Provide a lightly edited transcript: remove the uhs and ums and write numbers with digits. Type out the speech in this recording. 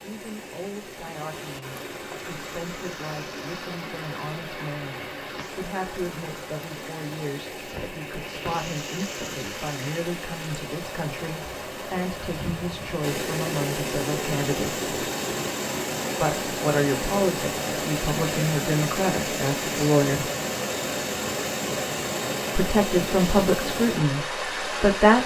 Even old Diogenes, who spent his life looking for an honest man, would have to admit every 4 years that you could spot him instantly by merely coming to this country and taking his choice from among the several candidates. But what are your politics, Republican or Democratic? Asked the lawyer. Protected from public scrutiny, but that